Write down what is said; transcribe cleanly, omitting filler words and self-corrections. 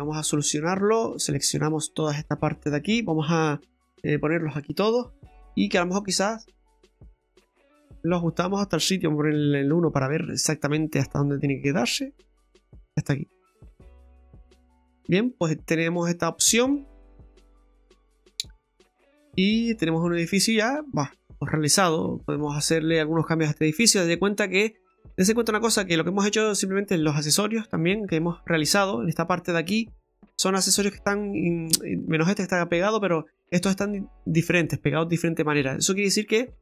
Vamos a solucionarlo, seleccionamos toda esta parte de aquí, vamos a ponerlos aquí todos y que a lo mejor quizás lo ajustamos hasta el sitio, vamos a ponerle el 1 para ver exactamente hasta dónde tiene que quedarse. Hasta aquí. Bien, pues tenemos esta opción y tenemos un edificio ya pues realizado. Podemos hacerle algunos cambios a este edificio. Dense cuenta una cosa, que lo que hemos hecho simplemente los accesorios también que hemos realizado en esta parte de aquí son accesorios que están, menos este que está pegado, pero estos están diferentes, pegados de diferente manera. Eso quiere decir que